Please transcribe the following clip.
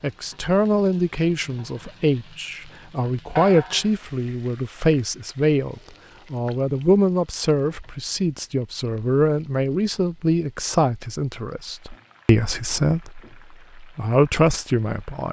External indications of age are required chiefly where the face is veiled, or where the woman observed precedes the observer and may reasonably excite his interest. As he said, "I'll trust you, my boy.